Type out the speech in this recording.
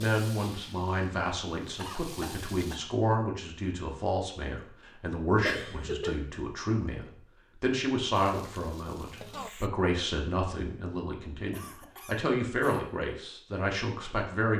Then one's mind vacillates so quickly between the scorn which is due to a false man and the worship which is due to a true man. Then she was silent for a moment, but Grace said nothing, and Lily continued, I tell you fairly, Grace, that I shall expect very